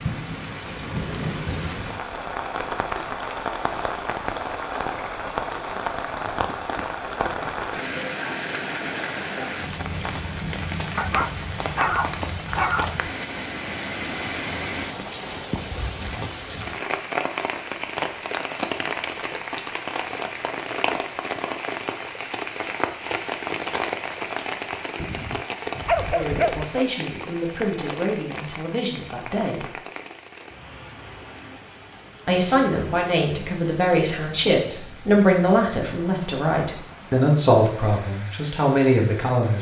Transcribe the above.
Pulsations than the primitive radio and television of that day. I assigned them by name to cover the various hand ships, numbering the latter from left to right. An unsolved problem, just how many of the colonists